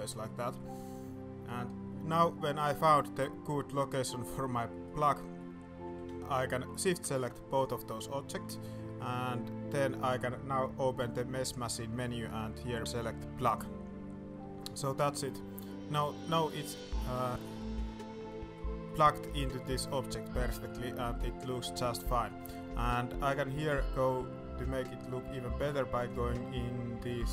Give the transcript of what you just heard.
place like that. And now when I found the good location for my plug, I can shift select both of those objects, and then I can now open the mesh machine menu and here select plug. So that's it. Now it's plugged into this object perfectly and it looks just fine. And I can here go to make it look even better by going in this